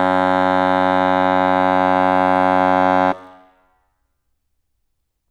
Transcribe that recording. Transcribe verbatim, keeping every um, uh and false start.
(no speech)